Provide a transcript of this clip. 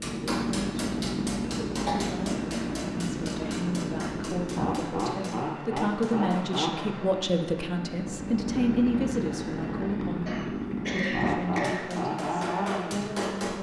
The clerk or the manager should keep watch over the contents and detain any visitors who might call upon them.